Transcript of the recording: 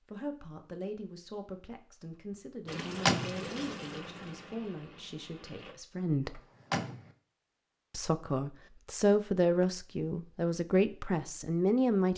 For her part, the lady was sore perplexed, and considered it one of the only village whose 4 knights she should take as friend. Succour. So for their rescue there was a great press, and many a mighty